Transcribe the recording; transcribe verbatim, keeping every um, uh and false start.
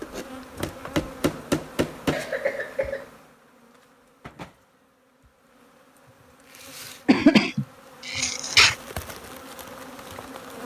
(no speech)